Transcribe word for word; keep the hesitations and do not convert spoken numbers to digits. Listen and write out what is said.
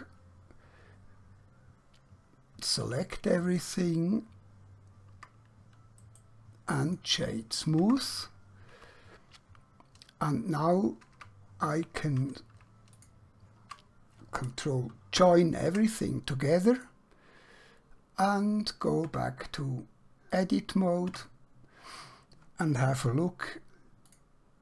select everything and shade smooth. And now I can control join everything together and go back to edit mode and have a look